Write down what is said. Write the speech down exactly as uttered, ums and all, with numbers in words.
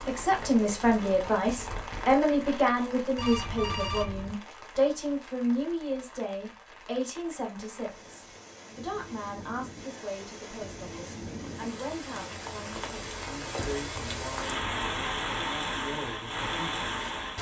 Accepting this friendly advice, Emily began with the newspaper volume, dating from New Year's Day, eighteen seventy-six. The dark man asked his way to the post office and went out to find the post.